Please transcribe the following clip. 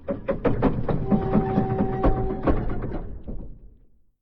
(no speech)